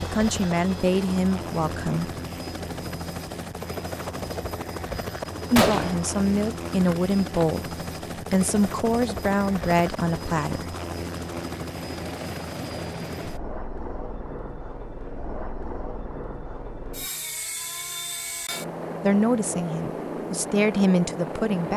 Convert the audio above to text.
The countryman bade him welcome, and brought him some milk in a wooden bowl, and some coarse brown bread on a platter. There, noticing him, he stared him into the pudding